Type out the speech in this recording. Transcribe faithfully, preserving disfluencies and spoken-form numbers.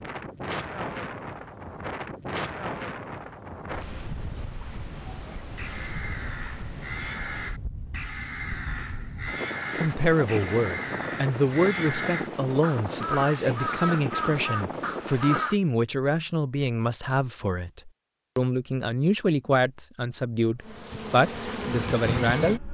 Comparable worth, and the word respect alone supplies a becoming expression for the esteem which a rational being must have for it. Room looking unusually quiet and subdued, but, discovering Randall,